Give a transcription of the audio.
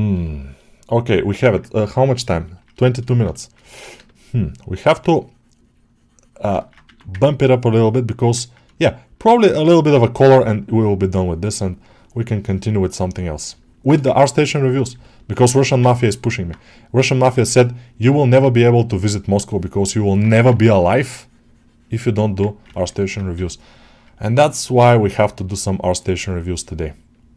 Okay, we have it. How much time? 22 minutes. We have to bump it up a little bit because, yeah, probably a little bit of a color and we will be done with this and we can continue with something else. With the ArtStation reviews, because Russian Mafia is pushing me. Russian Mafia said, you will never be able to visit Moscow because you will never be alive if you don't do ArtStation reviews. And that's why we have to do some ArtStation reviews today.